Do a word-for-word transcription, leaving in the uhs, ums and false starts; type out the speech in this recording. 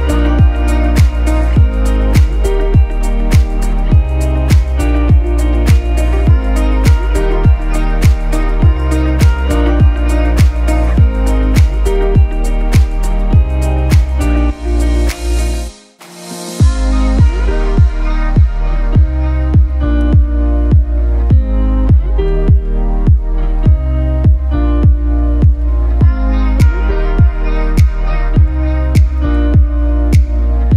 (no speech)